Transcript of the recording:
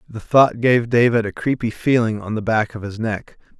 The thought gave David a creepy feeling on the back of his neck,